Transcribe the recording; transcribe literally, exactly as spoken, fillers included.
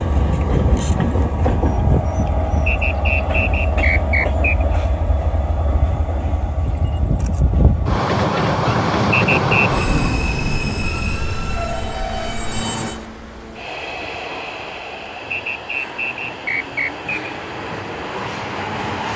(no speech)